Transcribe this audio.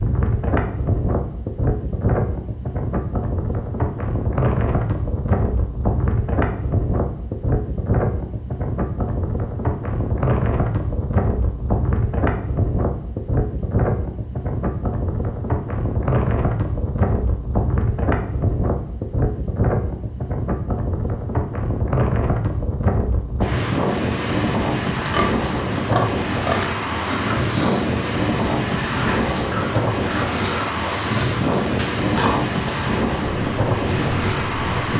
(no speech)